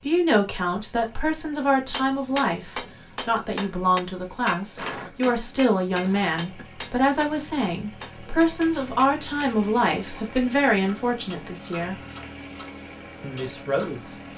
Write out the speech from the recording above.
Do you know, Count, that persons of our time of life, not that you belong to the class, you are still a young man, but as I was saying, persons of our time of life have been very unfortunate this year. Miss Rose,